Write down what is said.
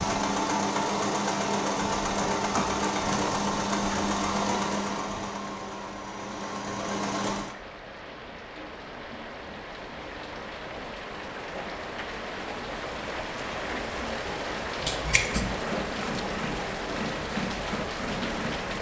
(no speech)